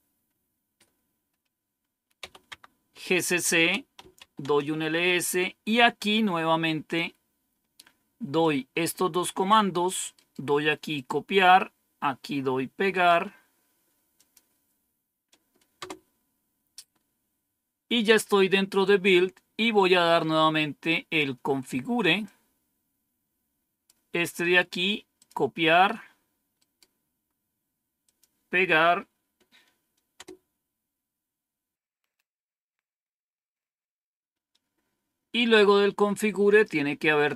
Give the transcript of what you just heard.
GCC, doy un ls y aquí nuevamente doy estos dos comandos, doy aquí copiar, aquí doy pegar y ya estoy dentro de build y voy a dar nuevamente el configure, este de aquí, copiar, pegar y luego del configure tiene que haber